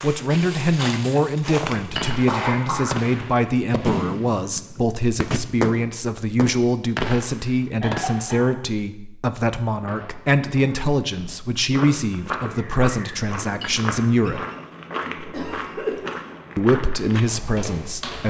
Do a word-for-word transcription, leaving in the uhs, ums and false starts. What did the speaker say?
What rendered Henry more indifferent to the advances made by the emperor was, both his experience of the usual duplicity and insincerity of that monarch, and the intelligence which he received of the present transactions in Europe. Whipped in his presence,